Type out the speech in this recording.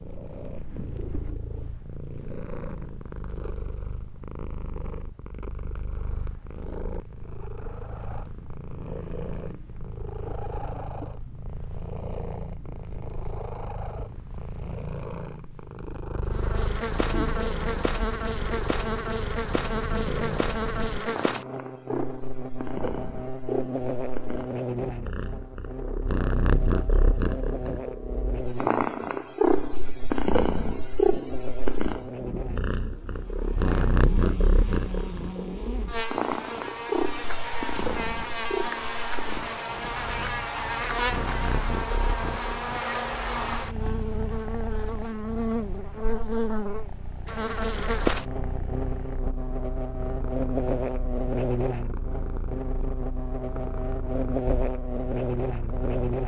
(no speech)